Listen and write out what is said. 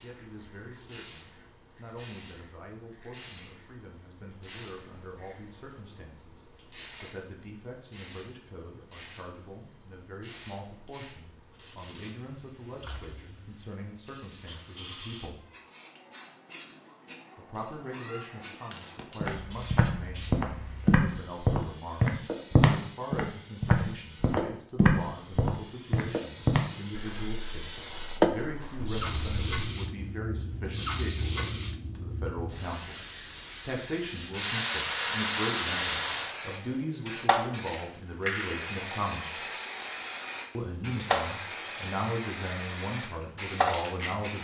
Yet it is very certain, not only that a valuable portion of freedom has been preserved under all these circumstances, but that the defects in the British code are chargeable in a very small proportion on the ignorance of the legislature concerning the circumstances of the people. The proper regulation of commerce requires much information, as has been elsewhere remarked, but as far as this information relates to the laws and local situations of individual states, very few representatives would be very sufficient to represent to the Federal Council. Taxation will consist, in a great measure, of duties which will be involved in the regulation of commerce. And uniform, a knowledge of them in one part would involve a knowledge of